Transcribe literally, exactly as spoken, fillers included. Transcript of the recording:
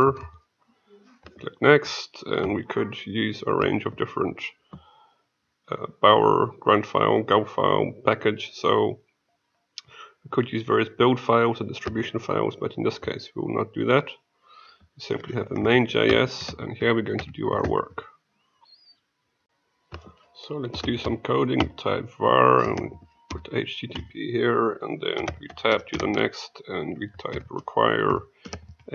Click next, and we could use a range of different uh, Bower, Grand file, G A L file, package. So we could use various build files and distribution files, but in this case we will not do that. We simply have a main.js, and here we're going to do our work. So let's do some coding. Type var and put H T T P here, and then we tab to the next and we type require